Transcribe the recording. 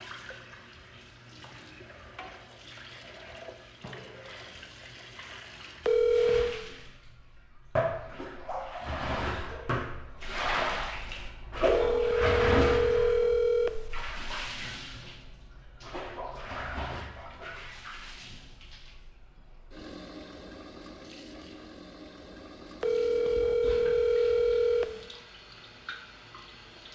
(no speech)